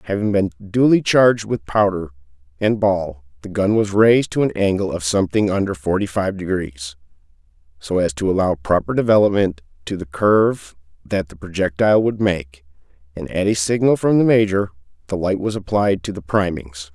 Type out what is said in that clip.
Having been duly charged with powder and ball, the gun was raised to an angle of something under 45 degrees, so as to allow proper development to the curve that the projectile would make, and at a signal from the major, the light was applied to the primings.